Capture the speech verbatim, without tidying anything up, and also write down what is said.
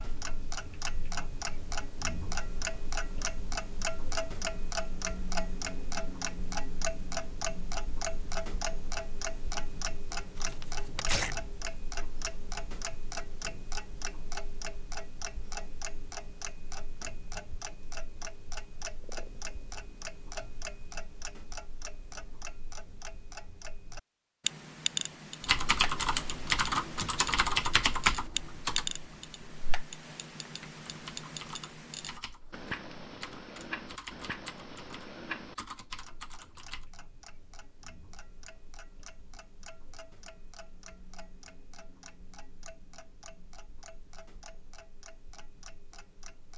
(no speech)